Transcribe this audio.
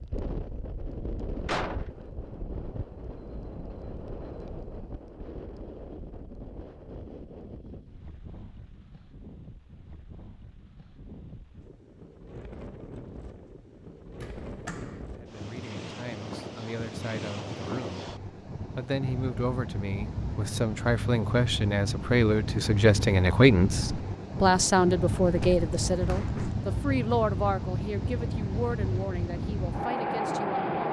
The other side of the room. But then he moved over to me with some trifling question as a prelude to suggesting an acquaintance. Blast sounded before the gate of the citadel. The free Lord of Arkle here giveth you word and warning that he will fight against you on